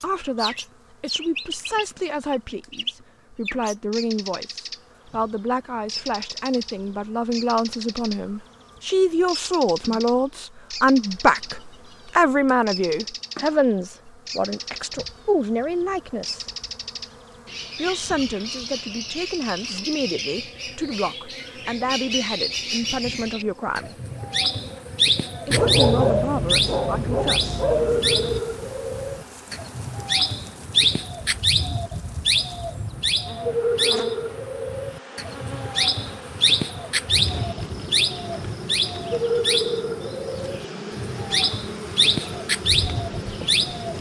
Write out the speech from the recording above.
"After that, it shall be precisely as I please," replied the ringing voice, while the black eyes flashed anything but loving glances upon him. "Sheathe your swords, my lords, and back, every man of you." Heavens, what an extraordinary likeness! "Your sentence is that you be taken hence immediately to the block, and there be beheaded in punishment of your crime." It would seem rather barbarous, I confess.